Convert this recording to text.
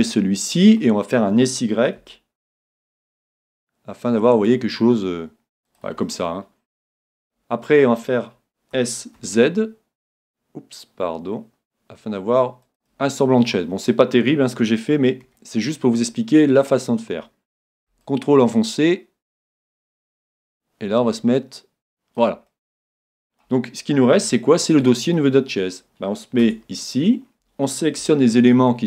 celui-ci et on va faire un SY afin d'avoir, vous voyez, quelque chose comme ça. Hein. Après, on va faire SZ, afin d'avoir un semblant de chaîne. Bon, c'est pas terrible hein, ce que j'ai fait, mais c'est juste pour vous expliquer la façon de faire. CTRL enfoncé, et là on va se mettre, voilà. Donc ce qui nous reste, c'est quoi? C'est le dossier niveau.js. Ben, on se met ici, on sélectionne les éléments qui